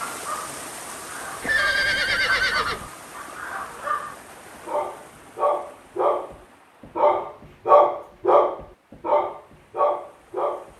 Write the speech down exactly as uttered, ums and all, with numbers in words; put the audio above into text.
(no speech)